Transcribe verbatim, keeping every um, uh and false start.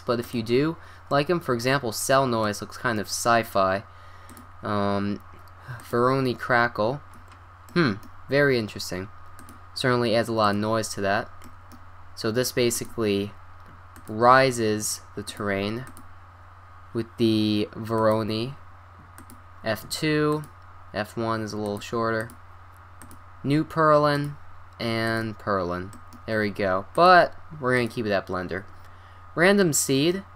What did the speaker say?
but if you do like them, for example, Cell Noise looks kind of sci-fi. Um, Veroni Crackle, hmm, very interesting. Certainly adds a lot of noise to that. So this basically rises the terrain with the Veroni. F two, F one is a little shorter. New Purrlin, and Purrlin. There we go. But we're going to keep it at Blender. Random Seed.